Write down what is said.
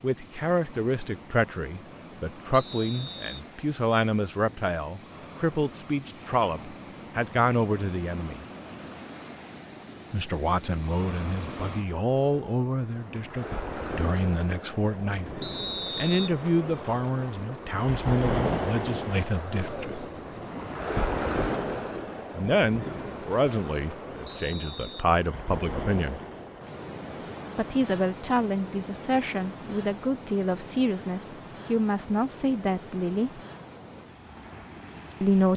With characteristic treachery, the truckling and pusillanimous reptile, crippled speech Trollope, had gone over to the enemy. Mr. Watson rode in his buggy all over their district during the next fortnight, and interviewed the farmers and townsmen of the legislative district. And then, presently, it changes the tide of public opinion. But Isabel challenged this assertion with a good deal of seriousness. "You must not say that, Lily,"